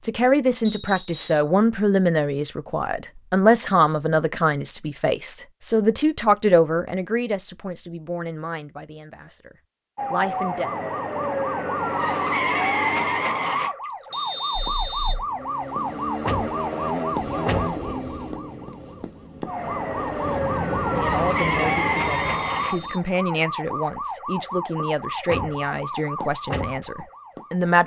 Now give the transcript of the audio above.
To carry this into practice, sir, one preliminary is required, unless harm of another kind is to be faced. So the two talked it over and agreed as to points to be borne in mind by the ambassador. Life and death. They had all been molded together. His companion answered at once, each looking the other straight in the eyes during question and answer. And the matter